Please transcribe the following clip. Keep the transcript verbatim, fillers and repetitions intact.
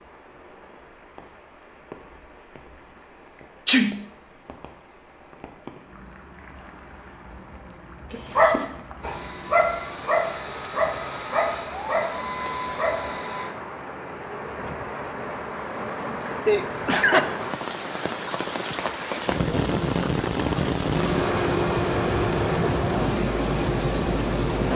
Ching!